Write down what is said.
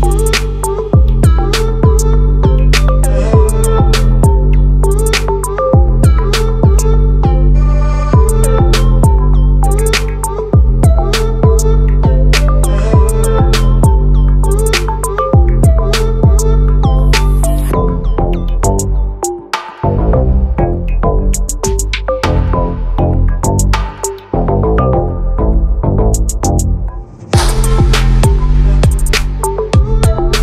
(no speech)